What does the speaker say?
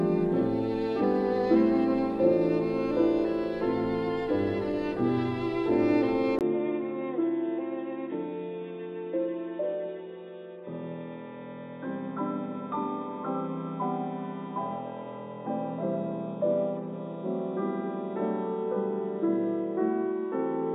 (no speech)